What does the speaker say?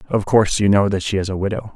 Of course, you know that she is a widow.